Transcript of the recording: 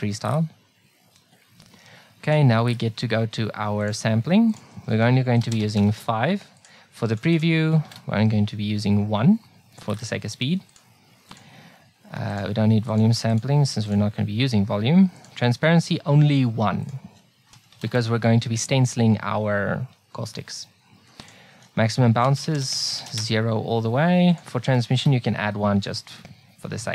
freestyle. Okay, now we get to go to our sampling. We're only going to be using 5. For the preview, we're only going to be using 1 for the sake of speed. We don't need volume sampling since we're not going to be using volume. Transparency only 1 because we're going to be stenciling our caustics. Maximum bounces 0 all the way. For transmission, you can add 1 just for the sake.